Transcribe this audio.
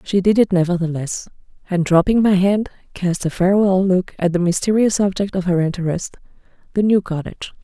She did it nevertheless, and dropping my hand, cast a farewell look at the mysterious object of her interest, the new cottage.